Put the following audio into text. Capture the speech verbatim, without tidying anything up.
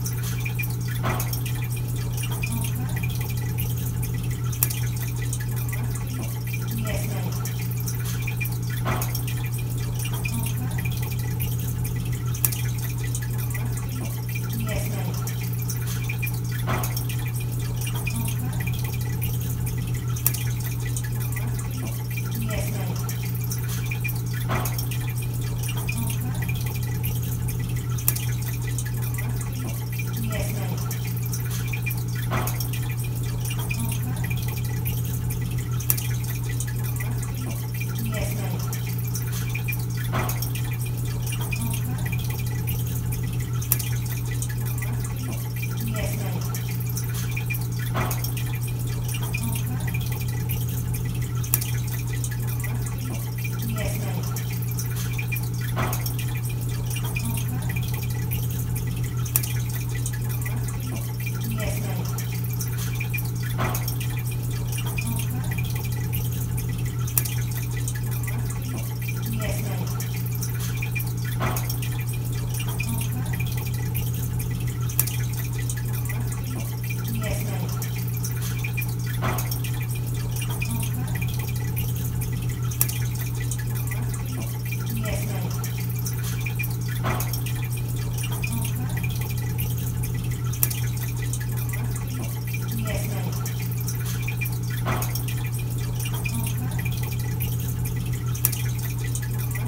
(no speech)